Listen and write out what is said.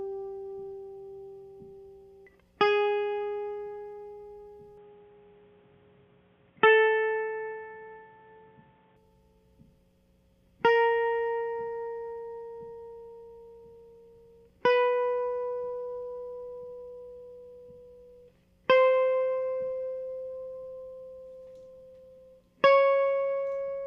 (no speech)